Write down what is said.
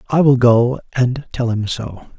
I will go and tell him so.